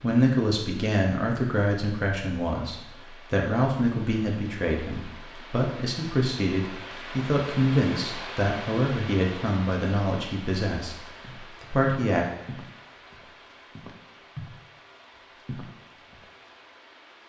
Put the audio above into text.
When Nicholas began, Arthur Gride's impression was that Ralph Nickleby had betrayed him; but as he proceeded, he felt convinced that, however he had come by the knowledge he possessed, the part he acted